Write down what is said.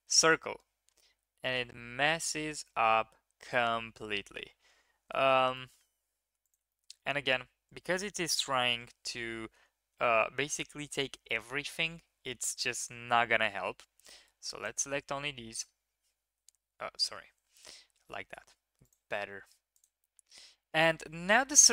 circle, and it messes up completely. And again, because it is trying to basically take everything, it's just not gonna help. So let's select only these. Sorry, like that, better. And now the